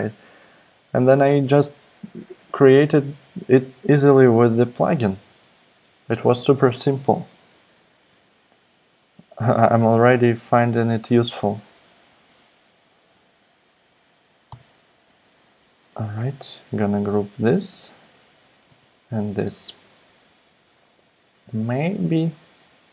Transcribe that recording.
And then I just created it easily with the plugin. It was super simple. I'm already finding it useful. Alright, I'm gonna group this and this. Maybe